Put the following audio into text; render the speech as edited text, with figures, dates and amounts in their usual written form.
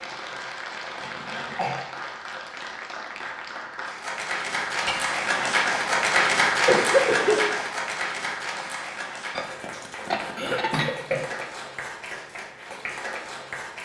(no speech)